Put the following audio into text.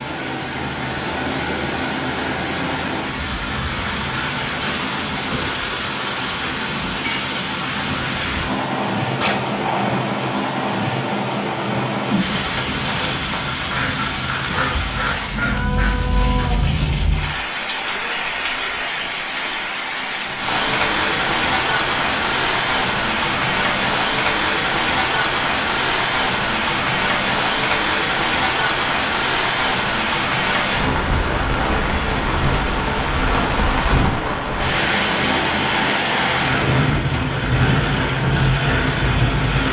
(no speech)